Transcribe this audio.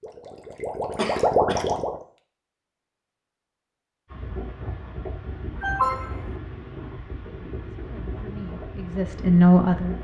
Exist in no other.